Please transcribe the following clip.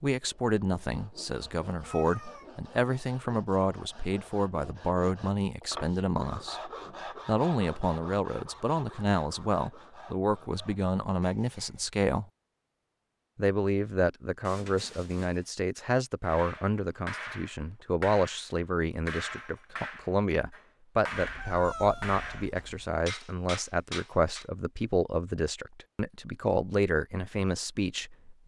We exported nothing, says Governor Ford, and everything from abroad was paid for by the borrowed money expended among us. Not only upon the railroads, but on the canal as well, the work was begun on a magnificent scale. They believe that the Congress of the United States has the power under the Constitution to abolish slavery in the District of Columbia, but that the power ought not to be exercised unless at the request of the people of the district. To be called later in a famous speech,